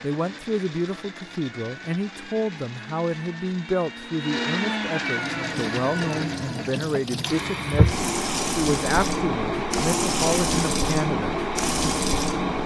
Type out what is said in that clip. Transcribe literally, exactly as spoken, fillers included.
They went through the beautiful cathedral, and he told them how it had been built through the earnest efforts of the well-known and venerated Bishop Medley, who was afterward Metropolitan of Canada.